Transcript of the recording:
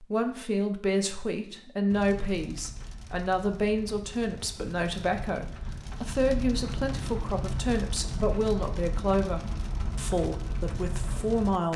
One field bears wheat and no peas, another beans or turnips but no tobacco. A third gives a plentiful crop of turnips but will not bear clover. 4. That with 4 miles